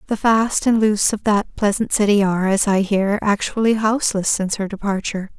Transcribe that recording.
The fast and loose of that pleasant city are, as I hear, actually houseless since her departure.